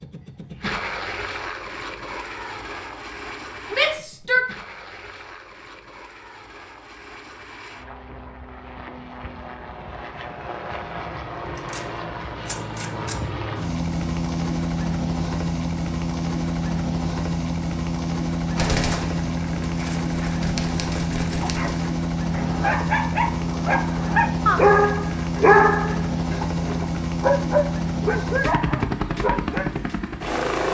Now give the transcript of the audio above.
Mr.